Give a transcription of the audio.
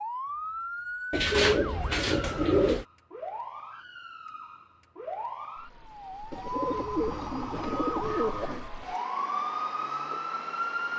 (no speech)